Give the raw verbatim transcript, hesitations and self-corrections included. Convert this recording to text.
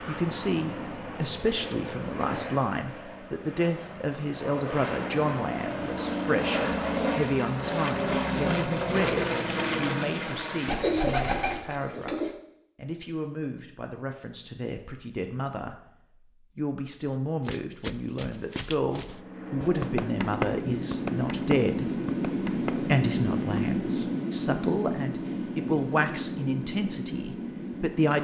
You can see, especially from the last line, that the death of his elder brother, John Lamb, was fresh and heavy on his mind. When you have read it, you may proceed to the next paragraph, and if you are moved by the reference to their pretty dead mother, you'll be still more moved when you learn that the girl who would have been their mother is not dead, and is not Lamb's. Subtle, and it will wax in intensity, but the idea